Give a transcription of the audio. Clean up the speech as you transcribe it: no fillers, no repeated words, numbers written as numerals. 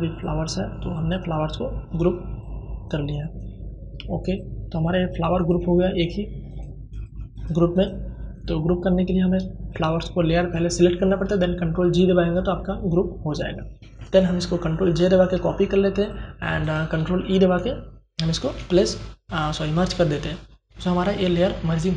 Flowers है तो हमने फ्लावर्स को ग्रुप कर लिया है। ओके, तो हमारे फ्लावर ग्रुप हो गया एक ही ग्रुप में। तो ग्रुप करने के लिए हमें फ्लावर्स को लेयर पहले सिलेक्ट करना पड़ता है, देन कंट्रोल G दबाएंगे तो आपका ग्रुप हो जाएगा। देन हम इसको कंट्रोल J दबा के कॉपी कर लेते हैं एंड कंट्रोल E दबा के हम इसको मर्ज कर देते हैं। तो हमारा ये लेयर मर्जिंग